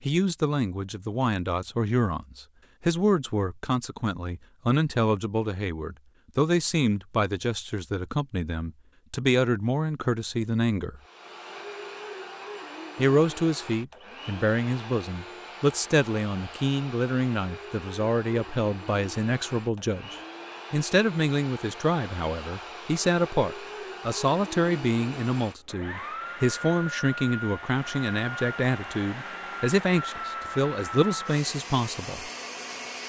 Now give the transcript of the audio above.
He used the language of the Wyandots or Hurons. His words were, consequently, unintelligible to Heyward, though they seemed, by the gestures that accompanied them, to be uttered more in courtesy than anger. He arose to his feet, and baring his bosom, looked steadily on the keen, glittering knife that was already upheld by his inexorable judge. Instead of mingling with his tribe, however, he sat apart, a solitary being in a multitude, his form shrinking into a crouching and abject attitude, as if anxious to fill as little space as possible.